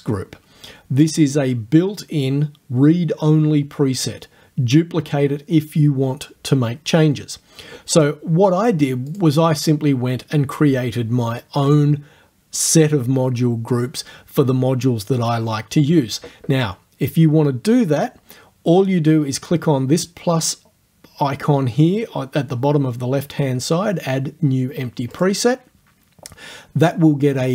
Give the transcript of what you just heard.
group. This is a built-in read-only preset. Duplicate it if you want to make changes. So what I did was I simply went and created my own set of module groups for the modules that I like to use. Now, if you want to do that, all you do is click on this plus icon here at the bottom of the left-hand side, add new empty preset. That will get a